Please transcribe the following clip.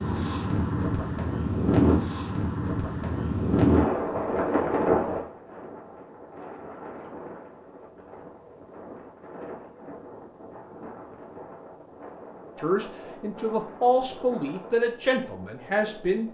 Into the false belief that a gentleman has been